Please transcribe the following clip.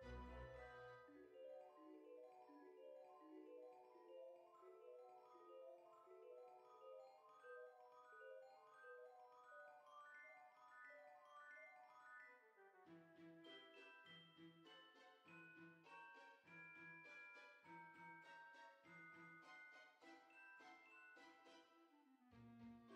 (no speech)